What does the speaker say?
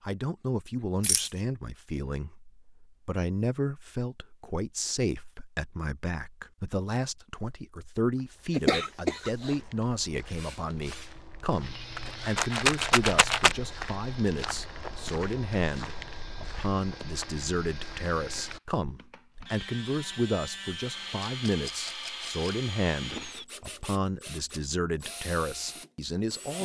I don't know if you will understand my feeling, but I never felt quite safe at my back. With the last 20 or 30 feet of it, a deadly nausea came upon me. Come and converse with us for just 5 minutes, sword in hand, upon this deserted terrace. Come and converse with us for just 5 minutes, sword in hand, upon this deserted terrace. And is all